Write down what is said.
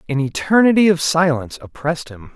An eternity of silence oppressed him.